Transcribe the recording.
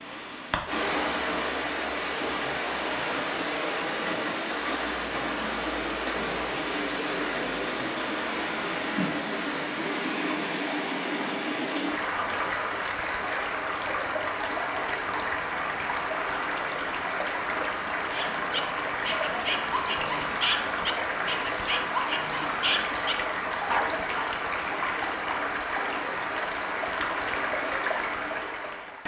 (no speech)